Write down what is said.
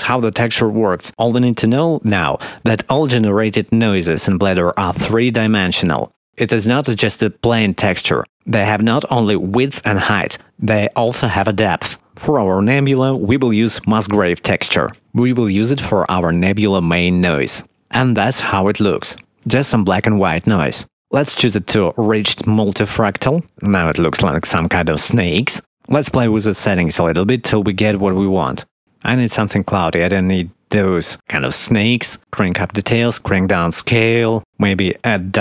how the texture works. All you need to know now that all generated noises in Blender are 3-dimensional. It is not just a plain texture. They have not only width and height, they also have a depth. For our nebula, we will use Musgrave texture. We will use it for our nebula main noise. And that's how it looks. Just some black and white noise. Let's choose it to Ridged Multifractal. Now it looks like some kind of snakes. Let's play with the settings a little bit till we get what we want. I need something cloudy, I don't need those kind of snakes. Crank up details, crank down scale, maybe add